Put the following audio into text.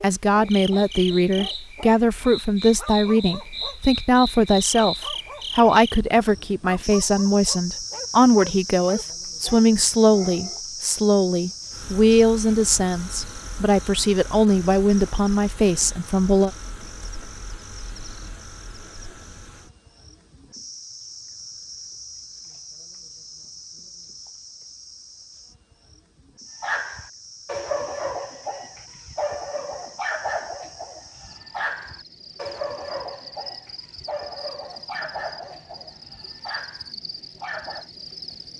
as God may let thee, reader, gather fruit from this thy reading. Think now for thyself, how I could ever keep my face unmoistened. Onward he goeth, swimming slowly, slowly, wheels and descends, but I perceive it only by wind upon my face and from below.